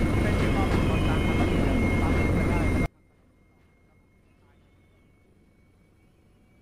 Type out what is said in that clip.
(no speech)